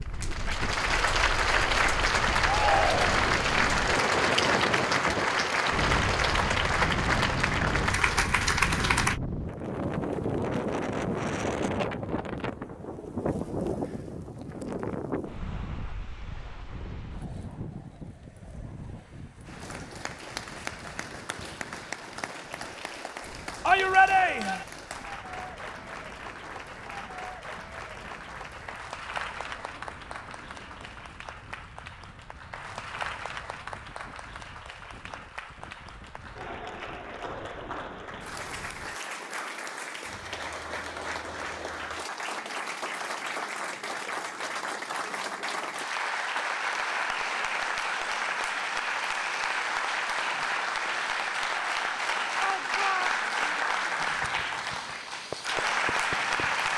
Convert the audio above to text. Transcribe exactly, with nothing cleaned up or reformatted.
Are you ready?